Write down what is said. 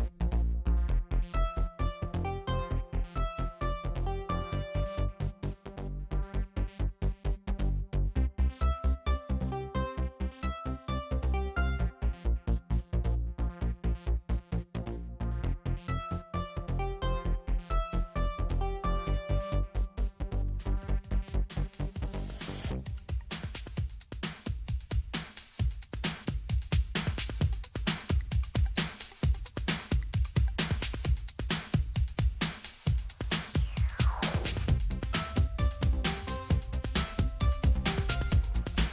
(no speech)